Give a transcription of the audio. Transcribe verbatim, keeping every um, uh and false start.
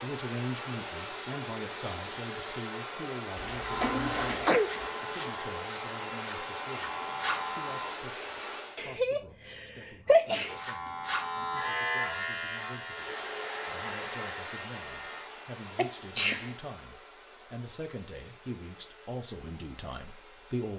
This arranged neatly, and by its side flowed the clear, cool water of the Green River, a tributary of the little Manassas River. She walked quickly, crossed the brook, stepping her feet in sand, and entered the grounds of the university. John went back as he'd measured, having reached it in due time, and the second day he reached also in due time the old